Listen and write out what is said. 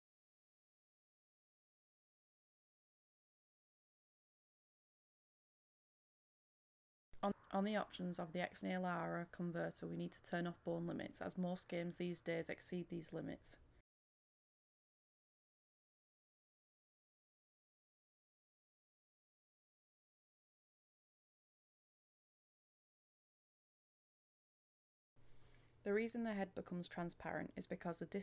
On the options of the XNA converter, we need to turn off bone limits, as most games these days exceed these limits. The reason the head becomes transparent is because the